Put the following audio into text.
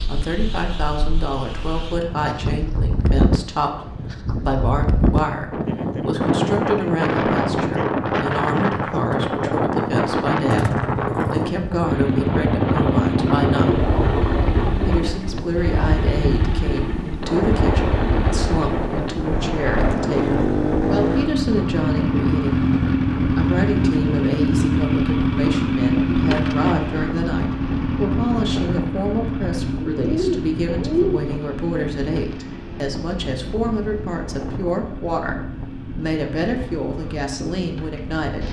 A $35,000 12-foot high chain link fence topped by barbed wire was constructed around the pasture, and armored cars patrolled the fence by day. They kept guard over the pregnant bovines by night. Peterson's bleary-eyed aide came to the kitchen and slumped into a chair at the table. While Peterson and Johnny were eating, a writing team of AEC public information men had arrived during the night. Were polishing a formal press release to be given to the waiting reporters at 8. As much as 400 parts of pure water made a better fuel than gasoline when ignited.